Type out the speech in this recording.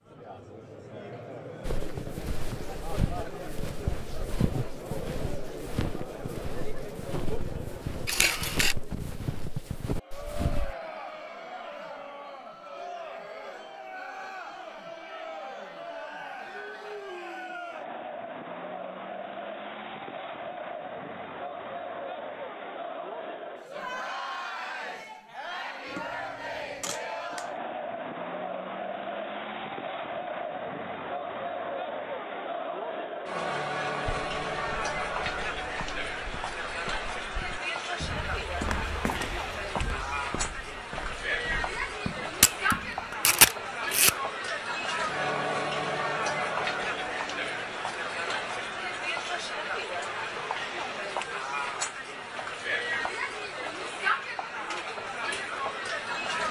(no speech)